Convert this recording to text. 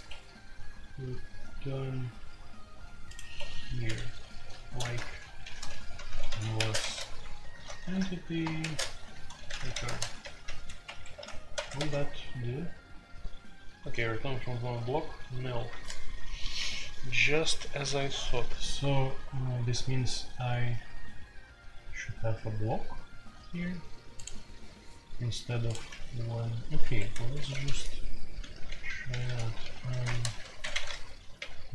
We're done here, like was entity return. Will that do? Okay, return from one block, no. Just as I thought. So this means I should have a block here instead of one. Okay, let's just try that.